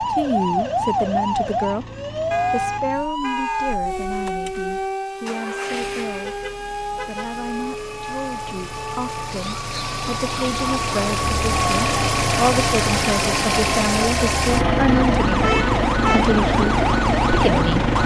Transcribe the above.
"To you," said the nun to the girl. "The sparrow may be dearer than I may be, who am so ill. But have I not told you often that the caging of birds is different? All the circumstances of your family history are known to me." "And to me too. Forgive me.